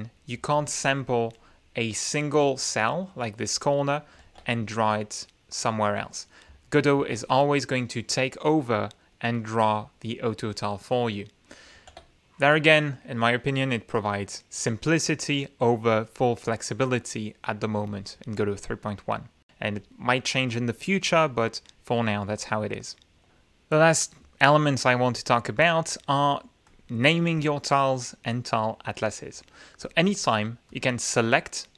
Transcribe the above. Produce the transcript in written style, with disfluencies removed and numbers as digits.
You can't sample a single cell like this corner and draw it somewhere else. Godot is always going to take over and draw the autotile for you. There again, in my opinion, it provides simplicity over full flexibility at the moment in Godot 3.1. And it might change in the future, but for now, that's how it is. The last elements I want to talk about are naming your tiles and tile atlases. So anytime you can select